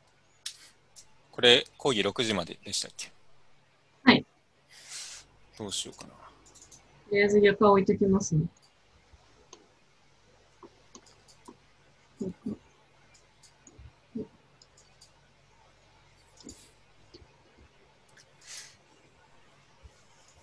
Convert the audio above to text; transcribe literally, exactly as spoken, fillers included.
これ講義ろくじまででしたっけ？はい。どうしようかな。とりあえず逆は置いときますね。